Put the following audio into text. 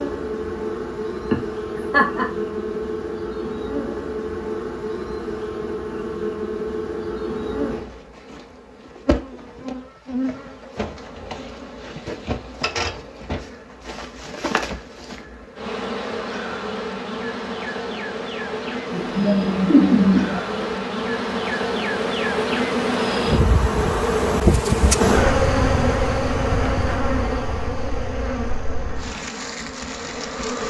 (no speech)